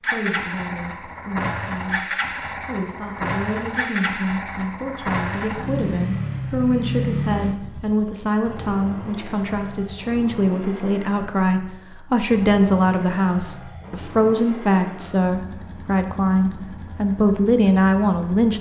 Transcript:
Pois é, Please stop it. You're overthinking things. My poor child, you get quitted, eh? Erwin shook his head, and with a silent tongue, which contrasted strangely with his late outcry, ushered Denzel out of the house. "A frozen fact, sir," cried Klein, "and both Liddy and I want to lynch